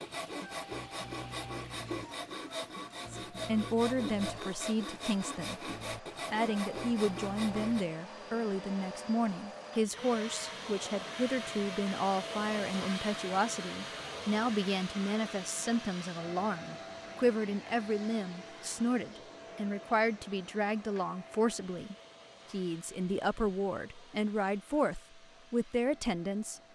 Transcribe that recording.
and ordered them to proceed to Kingston, adding that he would join them there early the next morning. His horse, which had hitherto been all fire and impetuosity, now began to manifest symptoms of alarm, quivered in every limb, snorted, and required to be dragged along forcibly, steeds in the upper ward, and ride forth, with their attendants,